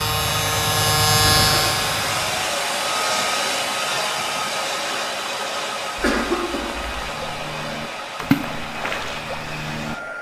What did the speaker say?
(no speech)